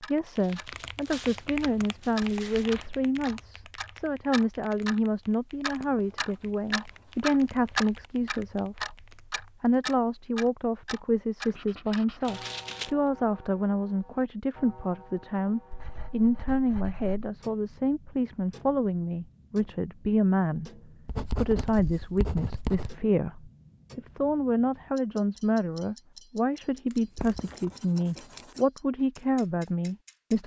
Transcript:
Yes, sir. And Dr. Skinner and his family were here 3 months, so I tell Mr. Allen he must not be in a hurry to get away." Again Catherine excused herself, and at last he walked off to quiz his sisters by himself. 2 hours after, when I was in quite a different part of the town, in turning my head I saw the same policeman following me. "Richard, be a man. Put aside this weakness, this fear. If Thorn were not Hallijohn's murderer, why should he be persecuting me? What would he care about me?" Mr.